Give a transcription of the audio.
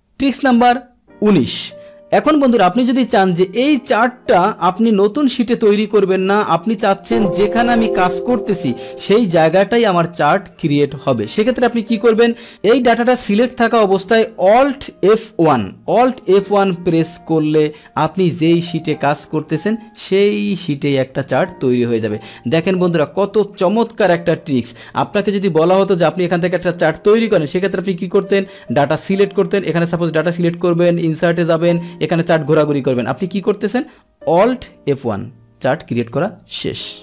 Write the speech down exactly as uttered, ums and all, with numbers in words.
Tricks number উনিশ। এখন বন্ধুরা আপনি যদি চান যে এই চার্টটা আপনি নতুন শিটে তৈরি করবেন না, আপনি চাচ্ছেন যেখানে আমি কাজ করতেছি সেই জায়গাটাই আমার চার্ট ক্রিয়েট হবে, সেক্ষেত্রে আপনি কি করবেন, এই ডাটাটা সিলেক্ট থাকা অবস্থায় alt F one alt F one press করলে আপনি যেই শিটে কাজ করতেছেন সেই শিটেই একটা চার্ট তৈরি হয়ে যাবে। দেখেন বন্ধুরা কত চমৎকার একটা ট্রিক্স। আপনাকে যদি বলা হতো যে আপনি এখান থেকে একটা চার্ট তৈরি করেন, সেক্ষেত্রে আপনি কি করতেন, ডাটা সিলেক্ট করতেন, এখানে সাপোজ ডাটা সিলেক্ট করবেন, ইনসার্টে যাবেন, এখানে চার্ট ঘোরাঘুরি করবেন, আপনি কি করতেছেন alt F one, chart create করা শেষ।